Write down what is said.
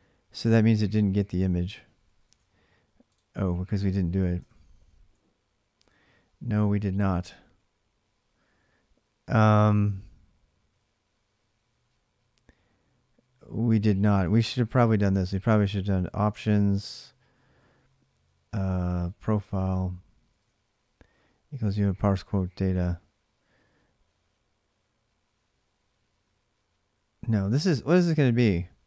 So that means it didn't get the image. Oh, because we didn't do it. No, we did not. We did not. We should have probably done this. We probably should have done options, profile, equals you have parse quote data. No, this is, what is it going to be?